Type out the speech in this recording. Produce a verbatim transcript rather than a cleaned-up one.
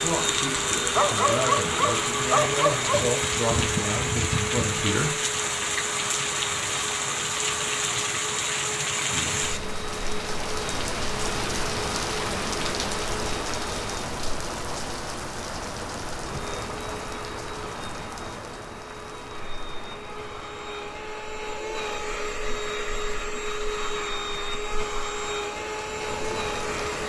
Peter.